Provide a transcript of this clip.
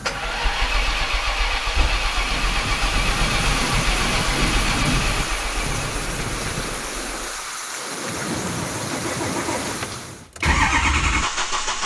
(no speech)